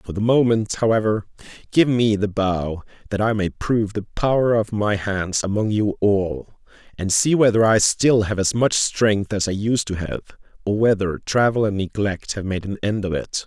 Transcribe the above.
For the moment, however, give me the bow, that I may prove the power of my hands among you all, and see whether I still have as much strength as I used to have, or whether travel and neglect have made an end of it.